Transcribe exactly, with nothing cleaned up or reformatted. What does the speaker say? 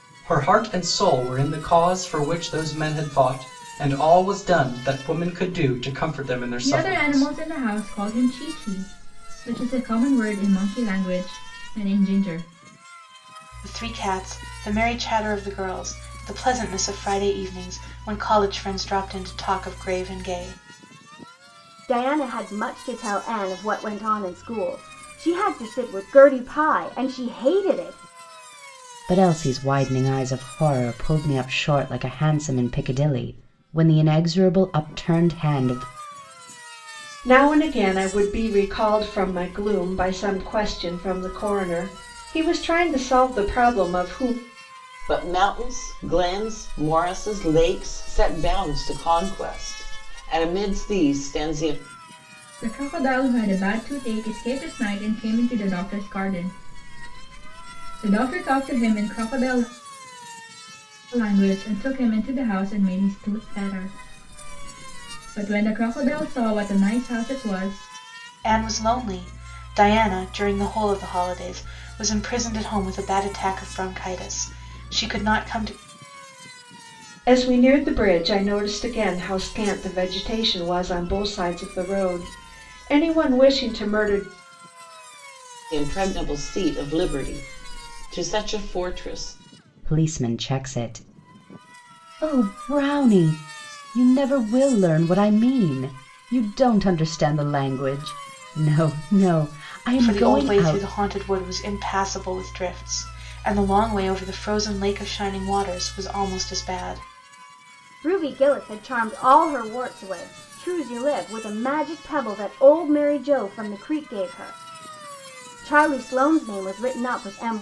Her heart and soul were in the cause for which those men had fought, and all was done that woman could do to comfort them in their sufferings. The other animals in the house called him Chi-Chi, which is a common word in monkey language and in Ginger. The three cats, the merry chatter of the girls, the pleasantness of Friday evenings when college friends dropped in to talk of grave and gay. Diana had much to tell Anne of what went on in school. She had to sit with Gertie Pye, and she hated it. But Elsie's widening eyes of horror pulled me up short like a hansom in Piccadilly, when the inexorable upturned hand of the... Now and again I would be recalled from my gloom by some question from the coroner. He was trying to solve the problem of who... But mountains, glens, morasses, lakes set bounds to conquest, and amidst these stands the... The crocodile who had a bad toothache escaped at night and came into the doctor's garden. The doctor talked to him in crocodile language and took him into the house and made his tooth better. But when the crocodile saw what a nice house it was... Anne was lonely. Diana, during the whole of the holidays, was imprisoned at home with a bad attack of bronchitis. She could not come to... As we neared the bridge, I noticed again how scant the vegetation was on both sides of the road. Anyone wishing to murder the impregnable seat of liberty, to such a fortress. Policeman checks it. Oh, Brownie, you never will learn what I mean. You don't understand the language. No, no, I am going out. For the old way out. Through the haunted wood was impassable with drifts, and the long way over the frozen lake of shining waters was almost as bad. Ruby Gillis had charmed all her warts away, true as you live, with a magic pebble that old Mary Jo from the creek gave her. Charlie Sloane's name was written up with M.